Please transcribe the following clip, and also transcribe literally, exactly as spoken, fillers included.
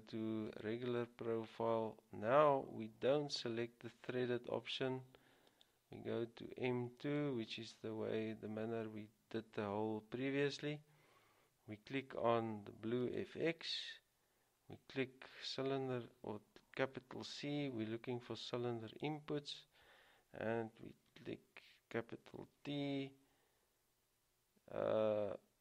to regular profile. Now we don't select the threaded option. We go to M two, which is the way, the manner we did the hole previously. We click on the blue F X. We click cylinder or capital C. We're looking for cylinder inputs, and we click capital T. Uh,